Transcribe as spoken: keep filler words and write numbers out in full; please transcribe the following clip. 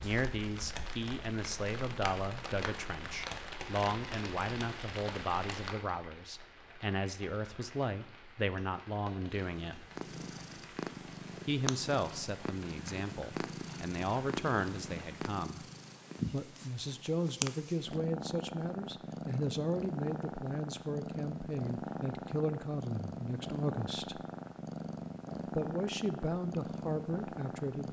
Near these he and the slave Abdallah dug a trench, long and wide enough to hold the bodies of the robbers, and as the earth was light, they were not long in doing it. He himself set them the example, and they all returned as they had come. But Missus Jones never gives way in such matters, and has already made the plans for a campaign at Killancodlem next August. But was she bound to harbor it after it had